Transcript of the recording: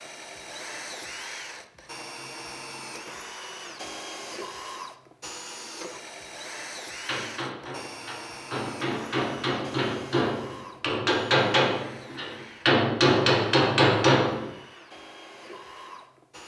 (no speech)